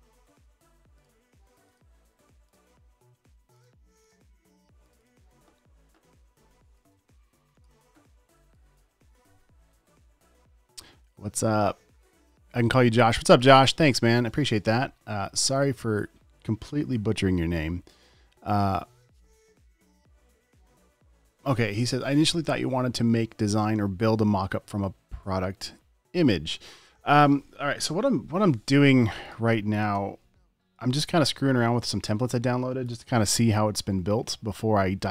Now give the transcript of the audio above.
What's up? I can call you Josh. What's up, Josh? Thanks, man. I appreciate that. Sorry for completely butchering your name. Okay, he said, I initially thought you wanted to make, design, or build a mock-up from a product image. All right, so what I'm doing right now, I'm just kind of screwing around with some templates I downloaded just to kind of see how it's been built before I dive